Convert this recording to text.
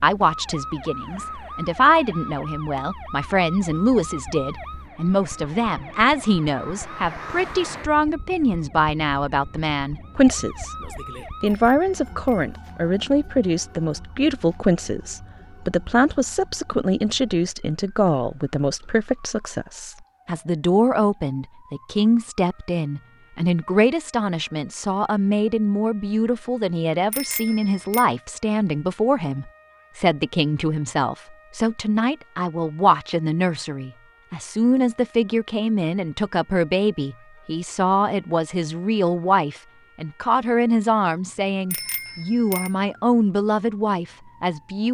I watched his beginnings, and if I didn't know him well, my friends and Lewis's did, and most of them, as he knows, have pretty strong opinions by now about the man. Quinces. The environs of Corinth originally produced the most beautiful quinces, but the plant was subsequently introduced into Gaul with the most perfect success. As the door opened, the king stepped in, and in great astonishment saw a maiden more beautiful than he had ever seen in his life standing before him. Said the king to himself, "So tonight I will watch in the nursery." As soon as the figure came in and took up her baby, he saw it was his real wife, and caught her in his arms, saying, "You are my own beloved wife, as beautiful